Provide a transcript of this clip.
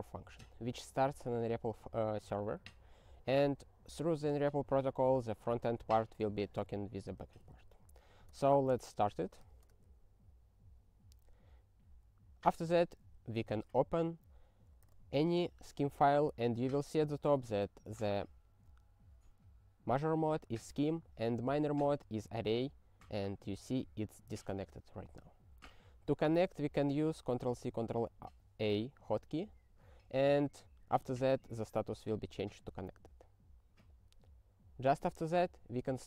function, which starts an nREPL server, and through the nREPL protocol, the front-end part will be talking with the backend part. So let's start it. After that, we can open any scheme file, and you will see at the top that the major mode is scheme and minor mode is array, and you see it's disconnected right now. To connect, we can use Ctrl+C, Ctrl+A hotkey, and after that the status will be changed to connected. Just after that, we can